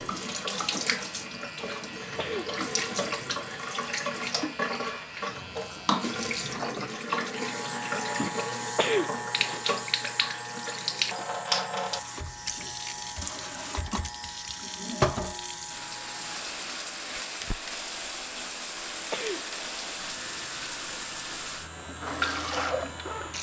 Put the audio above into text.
(no speech)